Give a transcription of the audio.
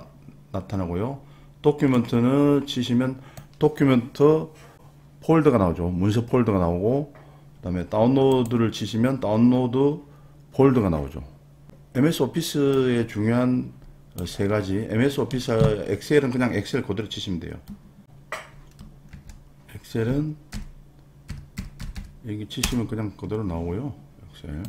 나타나고요. 도큐멘트는 치시면 도큐멘트 폴더가 나오죠. 문서 폴더가 나오고, 그 다음에 다운로드를 치시면 다운로드 폴더가 나오죠. MS 오피스의 중요한 세 가지. MS 오피스, 엑셀은 그냥 엑셀 그대로 치시면 돼요. 엑셀은 여기 치시면 그냥 그대로 나오고요. 엑셀.